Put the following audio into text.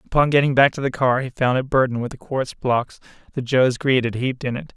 Upon getting back to the car, he found it burdened with the quartz blocks that Joe's greed had heaped in it.